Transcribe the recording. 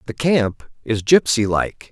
The camp is gypsy-like.